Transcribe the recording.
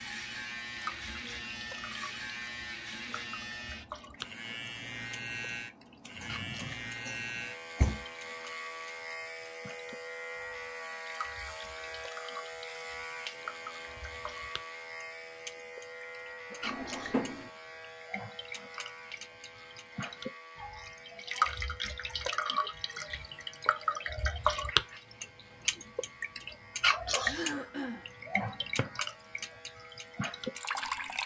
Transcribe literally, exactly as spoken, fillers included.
(no speech)